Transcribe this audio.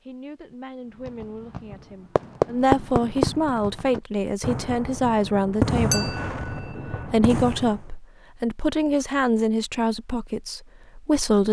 He knew that men and women were looking at him, and therefore he smiled faintly as he turned his eyes round the table. Then he got up, and putting his hands in his trouser pockets, whistled